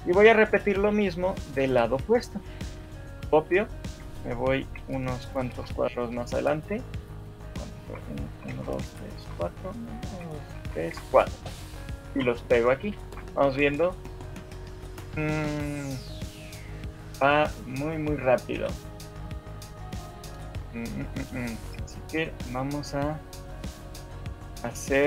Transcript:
Y voy a repetir lo mismo del lado opuesto. Copio, me voy unos cuantos cuadros más adelante. 1, 2, 3, 4, 1, 2, 3, 4. Y los pego aquí. Vamos viendo. Va muy rápido. Así que vamos a hacer